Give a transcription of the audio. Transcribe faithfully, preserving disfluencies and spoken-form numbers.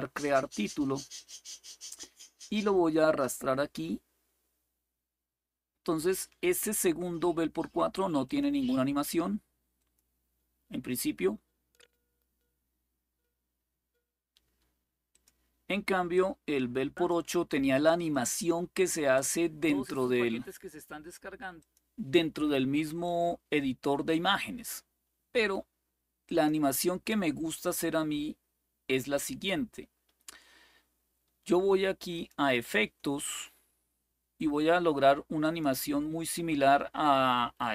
crear título y lo voy a arrastrar aquí. Entonces ese segundo Bell por cuatro no tiene ninguna animación en principio. En cambio, el Bell por ocho tenía la animación que se hace dentro del, que se están descargando. dentro del mismo editor de imágenes. Pero la animación que me gusta hacer a mí es la siguiente. Yo voy aquí a efectos y voy a lograr una animación muy similar a, a